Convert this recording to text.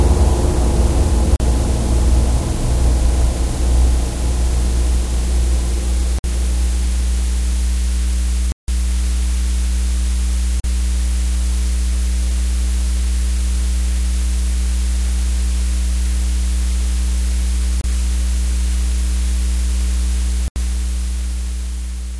(no speech)